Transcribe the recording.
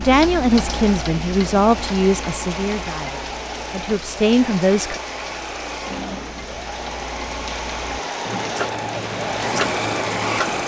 Daniel and his kinsmen had resolved to use a severe diet and to abstain from those